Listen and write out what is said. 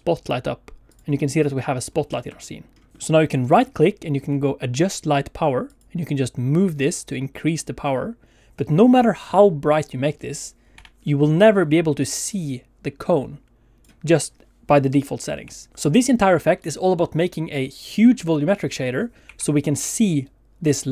spotlight up, and you can see that we have a spotlight in our scene. So now you can right click and you can go adjust light power, and you can just move this to increase the power. But no matter how bright you make this, you will never be able to see the cone just by the default settings. So this entire effect is all about making a huge volumetric shader so we can see this